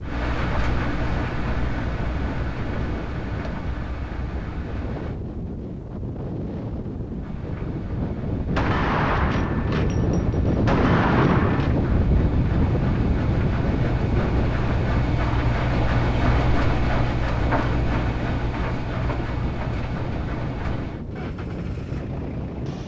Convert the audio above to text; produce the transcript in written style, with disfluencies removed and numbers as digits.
(no speech)